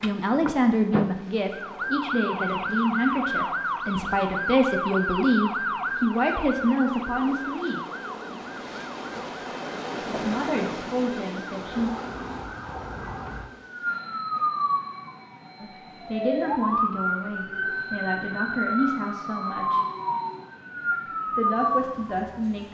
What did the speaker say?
Young Alexander B. McGiff each day had a clean handkerchief. In spite of this, if you'll believe, he wiped his nose upon his sleeve. His mother'd scold him if They did not want to go away. They liked the doctor in his house so much. The doc was to dust and make